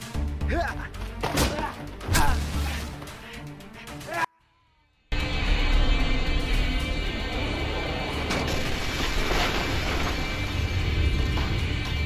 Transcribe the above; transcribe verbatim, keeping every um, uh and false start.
(no speech)